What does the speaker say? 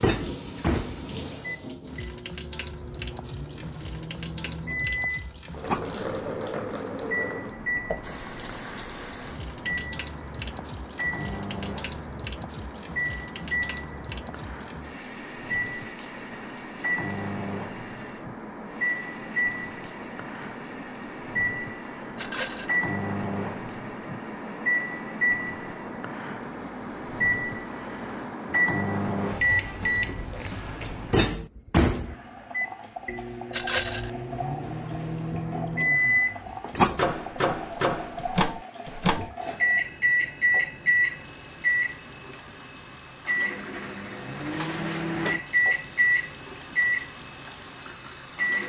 (no speech)